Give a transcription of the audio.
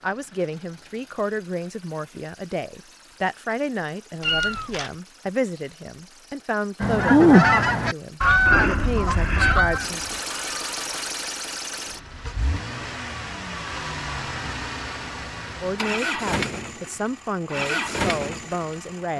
I was giving him 3/4 grains of morphia a day. That Friday night at 11 p.m., I visited him and found Clodagh talking to him. The pains I prescribed him. Ordinary cavities with some fungoids, skulls, bones, and rags.